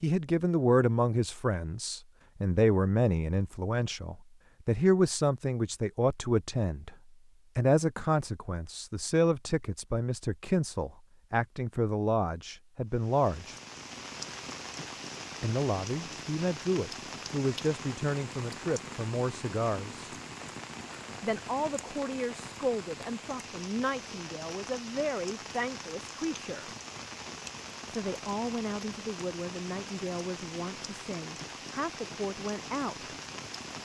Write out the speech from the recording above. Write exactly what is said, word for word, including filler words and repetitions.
He had given the word among his friends, and they were many and influential, that here was something which they ought to attend. And as a consequence, the sale of tickets by Mister Kinsel, acting for the lodge, had been large. In the lobby, he met Druid, who was just returning from a trip for more cigars. Then all the courtiers scolded and thought the nightingale was a very thankless creature. So they all went out into the wood where the nightingale was wont to sing. Half the court went out,